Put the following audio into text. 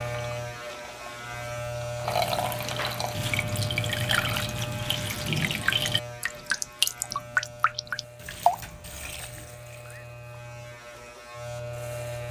(no speech)